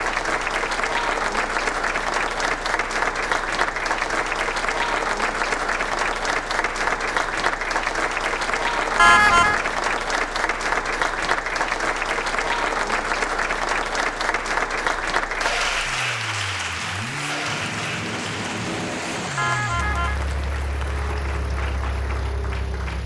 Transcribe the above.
(no speech)